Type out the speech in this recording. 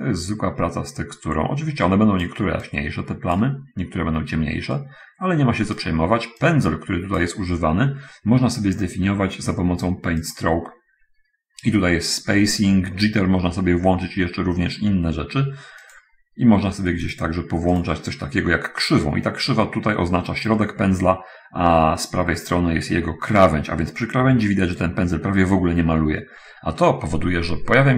To jest zwykła praca z teksturą. Oczywiście one będą niektóre jaśniejsze, te plamy, niektóre będą ciemniejsze, ale nie ma się co przejmować. Pędzel, który tutaj jest używany, można sobie zdefiniować za pomocą Paint Stroke. I tutaj jest spacing, jitter można sobie włączyć i jeszcze również inne rzeczy. I można sobie gdzieś także powłączać coś takiego jak krzywą. I ta krzywa tutaj oznacza środek pędzla, a z prawej strony jest jego krawędź. A więc przy krawędzi widać, że ten pędzel prawie w ogóle nie maluje. A to powoduje, że pojawiają